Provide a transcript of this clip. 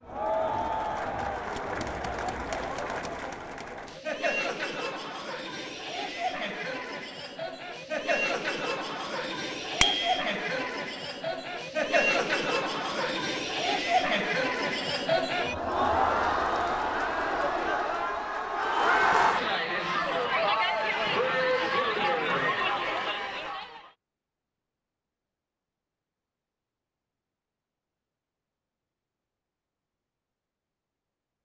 (no speech)